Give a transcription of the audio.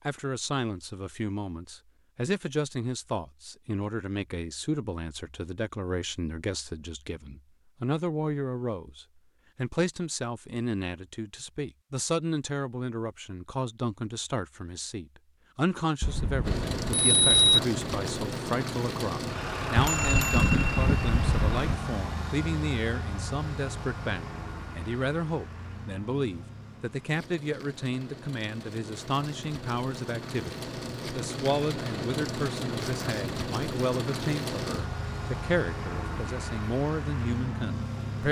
After a silence of a few moments, as if adjusting his thoughts in order to make a suitable answer to the declaration their guest had just given, another warrior arose and placed himself in an attitude to speak. The sudden and terrible interruption caused Duncan to start from his seat, unconscious of everything but the effect produced by so frightful a cry. Now and then Duncan caught a glimpse of a light form cleaving the air in some desperate battle, and he rather hoped than believed that the captive yet retained the command of his astonishing powers of activity. The squalid and withered person of this hag might well have obtained for her the character of possessing more than human cunning.